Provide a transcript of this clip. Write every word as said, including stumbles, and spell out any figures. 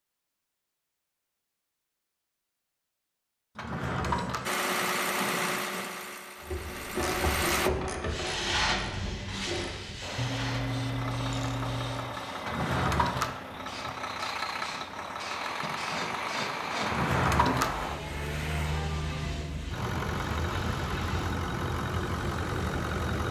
(no speech)